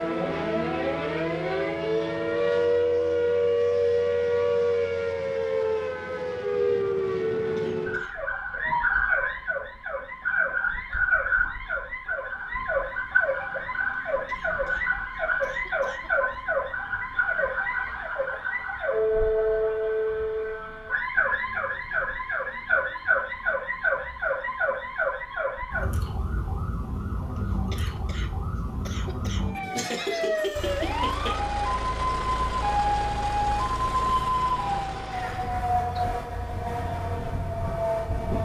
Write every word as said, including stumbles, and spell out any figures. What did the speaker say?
(no speech)